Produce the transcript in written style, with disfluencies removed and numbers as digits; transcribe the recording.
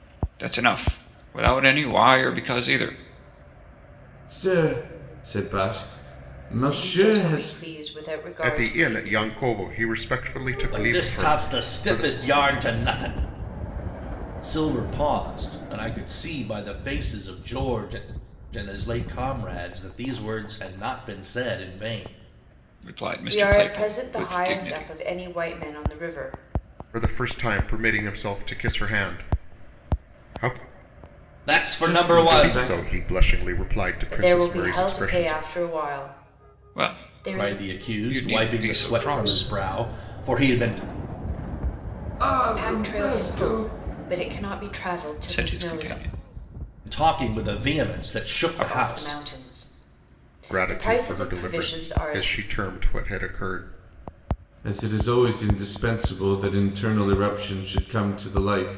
That's enough, without any why or because either. Sir, said Basque, Monsieur has... At the inn at Yankovo, he respectfully took leave of her. This tot's the stiffest yarn to nothing. Silver paused, and I could see by the faces of George and his late comrades that these words had not been said in vain. Replied Mr. We are at present the highest up of any white men on the river. For the first time permitting himself to kiss her hand. How? That's for number one. So he blushingly replied to Princess Mary's expression. There will be hell to pay after a while. Well, cried the accused, wiping the sweat from his brow, for he had been... The pack trail is full, but it cannot be traveled till the snow is up. Talking with a vehemence that shook the house. The mountains. Gratitude for her deliverance, as she termed what had occurred. As it is always indispensable that internal eruptions should come to the light,